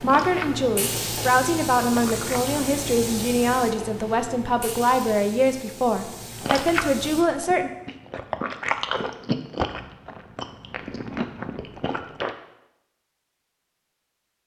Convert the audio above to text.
Margaret and Jules, browsing about among the colonial histories and genealogies of the Weston Public Library years before, led them to a jubilant certainty.